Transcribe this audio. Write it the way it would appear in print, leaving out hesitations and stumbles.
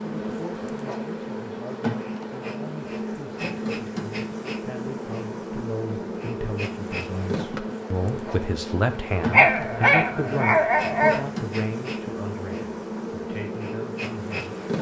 Social distancing arguments can only be effective if they can be brought below intelligible lines. With his left hand, and with the right hold out the reins to Andrea, who, taking them from him,